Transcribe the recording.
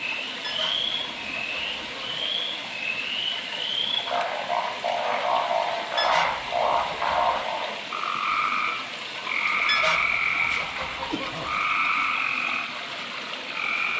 (no speech)